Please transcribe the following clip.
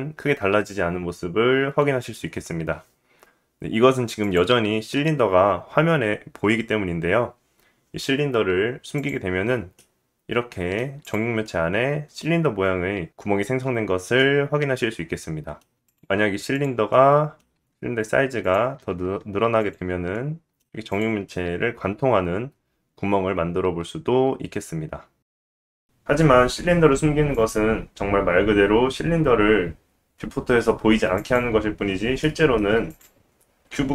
크게 달라지지 않은 모습을 확인하실 수 있겠습니다. 이것은 지금 여전히 실린더가 화면에 보이기 때문인데요. 이 실린더를 숨기게 되면은 이렇게 전극매체 안에 실린더 모양의 구멍이 생성된 것을 확인하실 수 있겠습니다. 만약 이 실린더의 사이즈가 더 늘어나게 되면은 정육면체를 관통하는 구멍을 만들어 볼 수도 있겠습니다. 하지만 실린더를 숨기는 것은 정말 말 그대로 실린더를 뷰포터에서 보이지 않게 하는 것일 뿐이지 실제로는